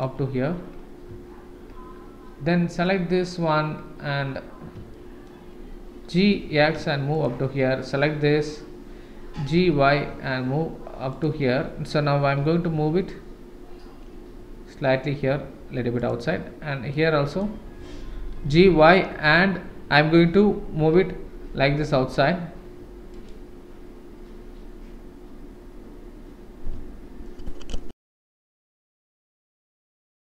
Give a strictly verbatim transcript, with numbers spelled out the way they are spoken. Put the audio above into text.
up to here. Then select this one and G X and move up to here. Select this G Y and move up to here. So now I'm going to move it slightly here, a little bit outside, and here also G Y, and I'm going to move it like this outside.